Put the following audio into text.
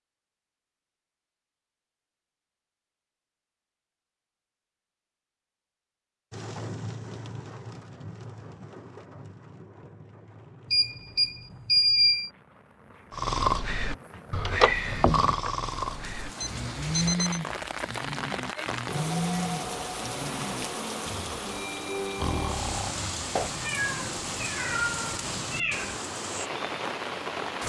(no speech)